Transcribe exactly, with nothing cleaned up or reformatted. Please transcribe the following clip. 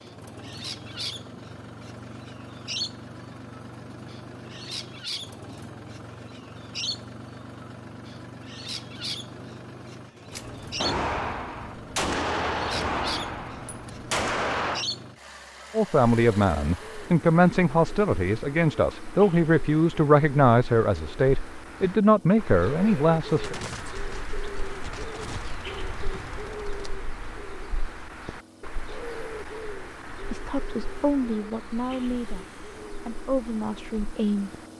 Or family of man, in commencing hostilities against us, though he refused to recognize her as a state, it did not make her any less a state. His thought was only what now made us an overmastering aim.